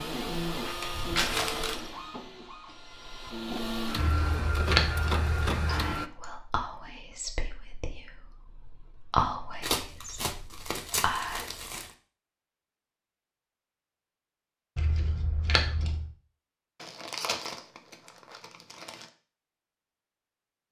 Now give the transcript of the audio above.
always be with you. Always.